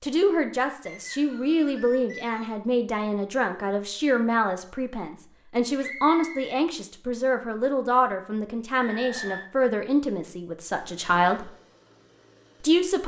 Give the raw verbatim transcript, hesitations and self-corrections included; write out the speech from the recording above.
To do her justice, she really believed Anne had made Diana drunk out of sheer malice prepense, and she was honestly anxious to preserve her little daughter from the contamination of further intimacy with such a child. "Do you suppose